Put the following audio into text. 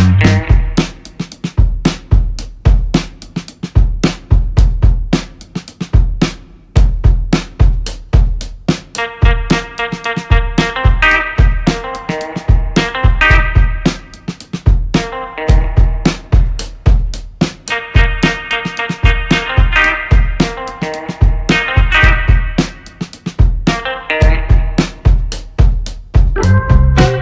(no speech)